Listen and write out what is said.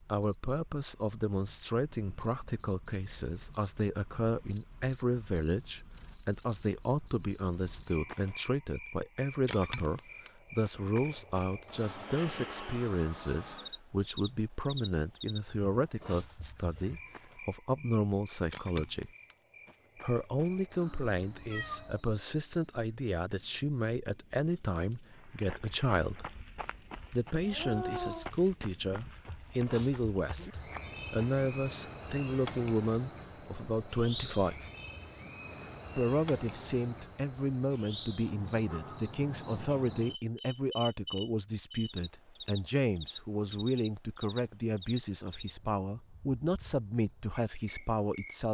Our purpose of demonstrating practical cases as they occur in every village and as they ought to be understood and treated by every doctor thus rules out just those experiences which would be prominent in a theoretical study of abnormal psychology. Her only complaint is a persistent idea that she may at any time get a child. The patient is a schoolteacher in the Middle West, a nervous, thin-looking woman of about 25. Prerogative seemed every moment to be invaded. The king's authority in every article was disputed, and James, who was willing to correct the abuses of his power, would not submit to have his power itself